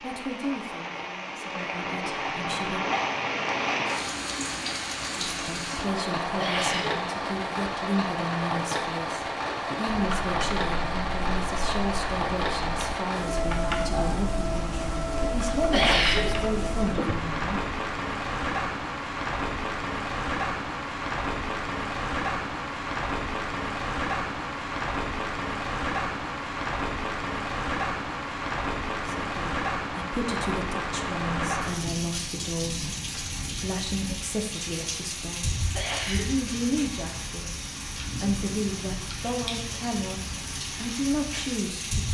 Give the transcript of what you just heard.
What will do for you? said Margaret, and she did. The pleasure of having something to do yet lingered on Nina's face. The evenings were chilly, and by Mrs. Shaw's vibrations, fires were lighted on everything. Miss Levinson was very fond of Nina. Put it to the touch once, and I lost it all, blushing excessively as she spoke. You easily need justice, and believe that though I cannot, I do not choose to